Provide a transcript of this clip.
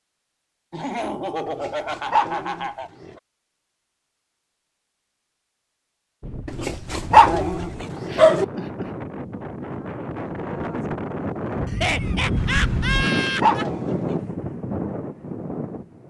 (no speech)